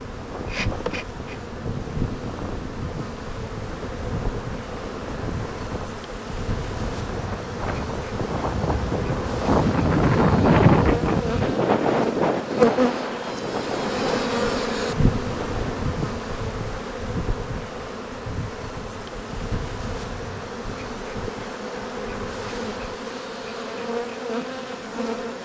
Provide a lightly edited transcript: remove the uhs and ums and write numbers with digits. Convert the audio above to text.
(no speech)